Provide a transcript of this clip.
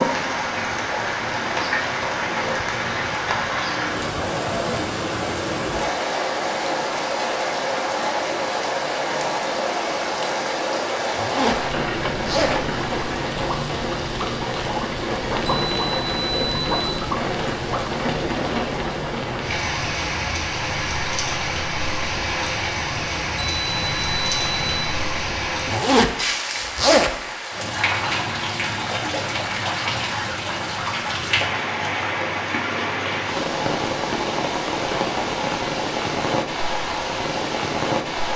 (no speech)